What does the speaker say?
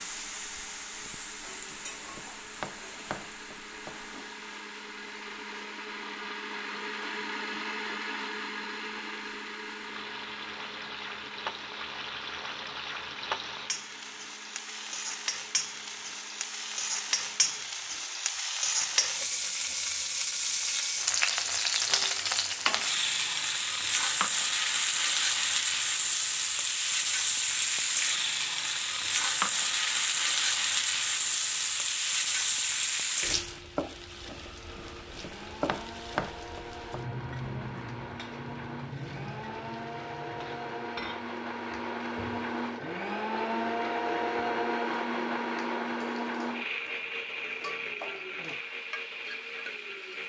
(no speech)